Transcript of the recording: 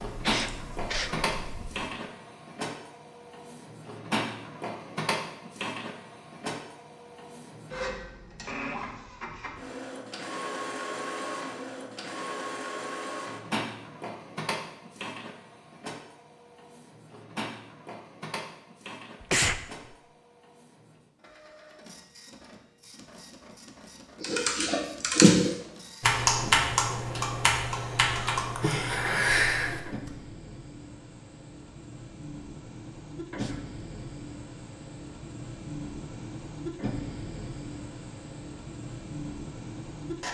(no speech)